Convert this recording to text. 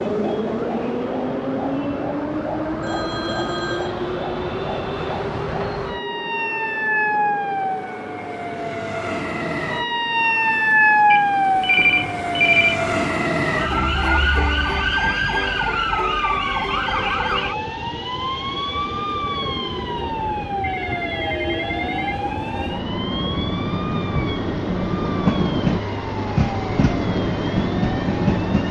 (no speech)